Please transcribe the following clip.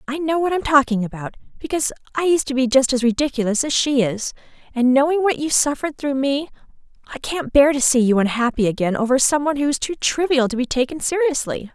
I know what I'm talking about, because I used to be just as ridiculous as she is. And knowing what you suffered through me, I can't bear to see you unhappy again over someone who's too trivial to be taken seriously.